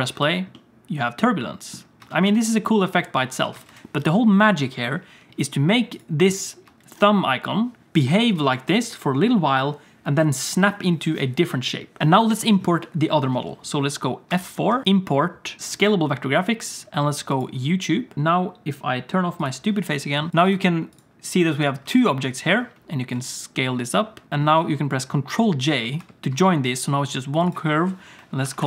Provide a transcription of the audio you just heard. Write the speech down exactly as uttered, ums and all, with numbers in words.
Press play, you have turbulence. I mean, this is a cool effect by itself, but the whole magic here is to make this thumb icon behave like this for a little while and then snap into a different shape. And now let's import the other model. So let's go F four, import scalable vector graphics, and let's go YouTube. Now, if I turn off my stupid face again, now you can see that we have two objects here, and you can scale this up. And now you can press control J to join this. So now it's just one curve, and let's call